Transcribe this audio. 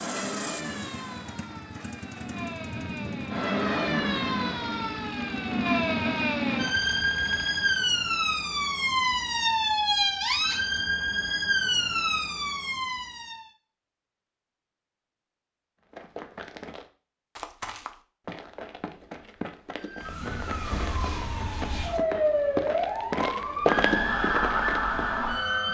(no speech)